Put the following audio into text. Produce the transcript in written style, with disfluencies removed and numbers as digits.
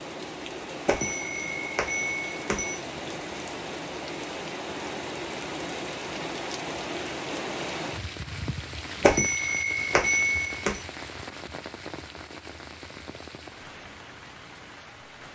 (no speech)